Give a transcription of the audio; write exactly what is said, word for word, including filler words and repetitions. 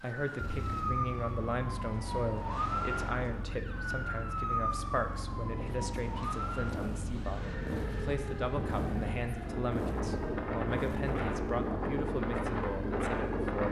I heard the pick ringing on the limestone soil, its iron tip sometimes giving off sparks when it hit a stray piece of flint on the sea bottom. I placed the double cup in the hands of Telemachus, while Megapenthes brought the beautiful mixing bowl and set it before him.